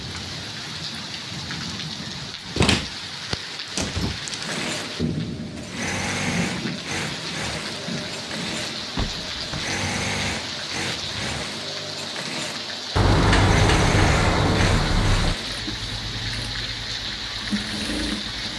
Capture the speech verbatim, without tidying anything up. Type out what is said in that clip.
(no speech)